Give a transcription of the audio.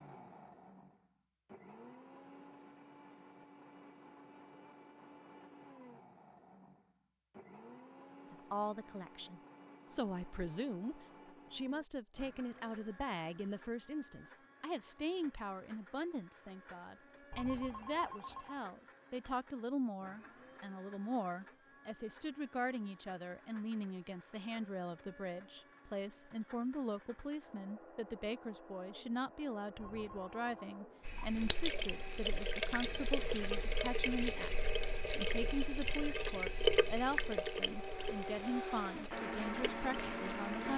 All the collection. So I presume she must have taken it out of the bag in the first instance. I have staying power in abundance, thank God, and it is that which tells. They talked a little more, and a little more, as they stood regarding each other and leaning against the handrail of the bridge. Place informed the local policeman that the baker's boy should not be allowed to read while driving, and insisted that it was the constable's duty to catch him in the act, and take him to the police court at Alfredston and get him fined for dangerous practices on the highway.